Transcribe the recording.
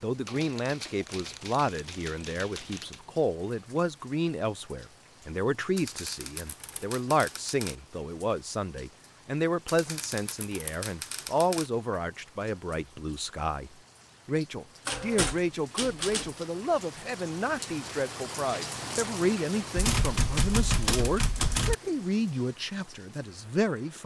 Though the green landscape was blotted here and there with heaps of coal, it was green elsewhere, and there were trees to see, and there were larks singing, though it was Sunday, and there were pleasant scents in the air, and all was overarched by a bright blue sky. Rachel, dear Rachel, good Rachel, for the love of heaven, not these dreadful cries. Ever read anything from Artemus Ward? Let me read you a chapter that is very